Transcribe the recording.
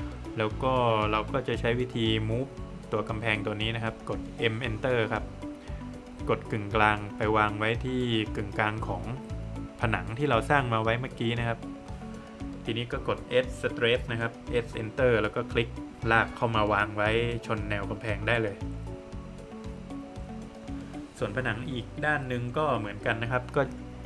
แล้วก็เราก็จะใช้วิธี move ตัวกำแพงตัวนี้นะครับกด M Enter ครับกดกึ่งกลางไปวางไว้ที่กึ่งกลางของผนังที่เราสร้างมาไว้เมื่อกี้นะครับทีนี้ก็กด S Straight นะครับ S Enter แล้วก็คลิกลากเข้ามาวางไว้ชนแนวกำแพงได้เลยส่วนผนังอีกด้านหนึ่งก็เหมือนกันนะครับก็